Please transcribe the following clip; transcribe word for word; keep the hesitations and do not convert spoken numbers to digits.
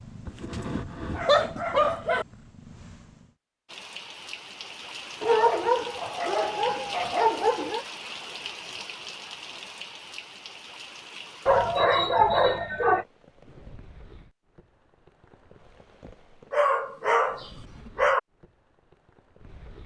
(no speech)